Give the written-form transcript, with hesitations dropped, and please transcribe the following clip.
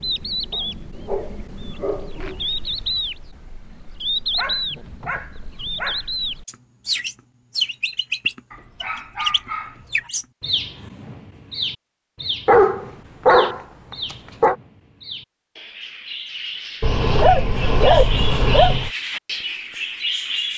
(no speech)